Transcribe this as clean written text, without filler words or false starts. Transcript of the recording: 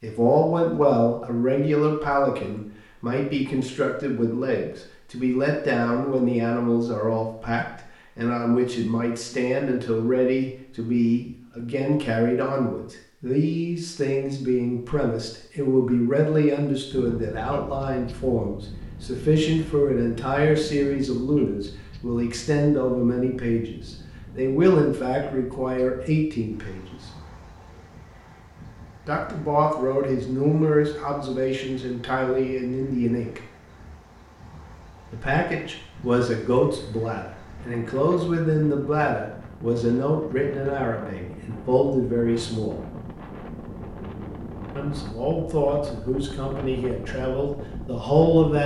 If all went well, a regular pelican might be constructed with legs to be let down when the animals are all packed, and on which it might stand until ready to be again carried onwards. These things being premised, it will be readily understood that outlined forms sufficient for an entire series of lunas will extend over many pages. They will, in fact, require 18 pages. Dr. Barth wrote his numerous observations entirely in Indian ink. The package was a goat's bladder, and enclosed within the bladder was a note written in Arabic and folded very small. Old thoughts in whose company he had traveled the whole of that